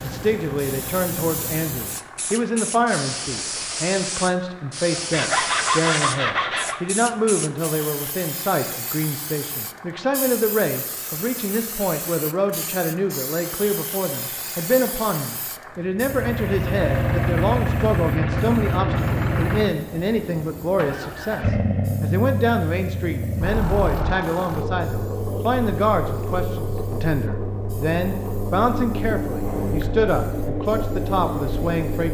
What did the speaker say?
Instinctively, they turned towards Andrew. He was in the fireman's seat, hands clenched and face bent, staring ahead. He did not move until they were within sight of Green Station. The excitement of the race, of reaching this point where the road to Chattanooga lay clear before them, had been upon him. It had never entered his head that their long struggle against so many obstacles would end in anything but glorious success. As they went down the main street, men and boys tagged along beside them, plying the guards with questions, tender. Then, balancing carefully, he stood up and clutched the top of the swaying freight